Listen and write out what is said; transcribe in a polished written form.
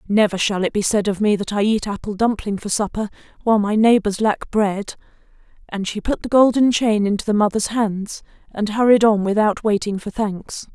Never shall it be said of me that I eat apple dumpling for supper, while my neighbours lack bread." And she put the golden chain into the mother's hands, and hurried on without waiting for thanks.